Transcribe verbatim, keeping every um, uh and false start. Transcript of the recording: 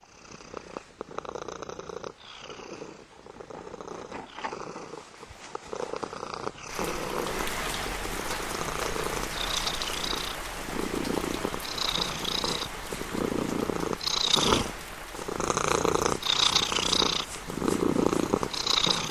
(no speech)